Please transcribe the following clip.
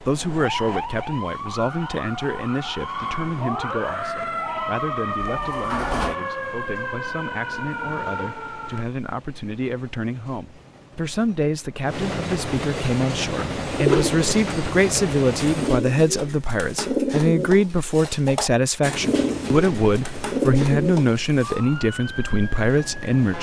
Those who were ashore with Captain White, resolving to enter in this ship, determined him to go also, rather than be left alone with the natives, hoping, by some accident or other, to have an opportunity of returning home. For some days the captain of the Speaker came on shore, and was received with great civility by the heads of the pirates, having agreed before to make satisfaction. What it would, for he had no notion of any difference between pirates and merchants.